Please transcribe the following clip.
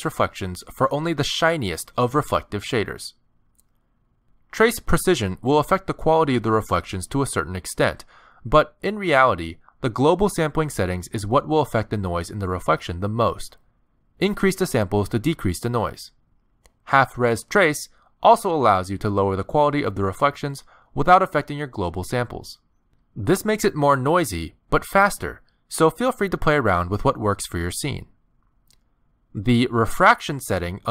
reflections for only the shiniest of reflective shaders. Trace precision will affect the quality of the reflections to a certain extent, but in reality, the global sampling settings is what will affect the noise in the reflection the most. Increase the samples to decrease the noise. Half-res trace also allows you to lower the quality of the reflections without affecting your global samples. This makes it more noisy, but faster, so feel free to play around with what works for your scene. The refraction setting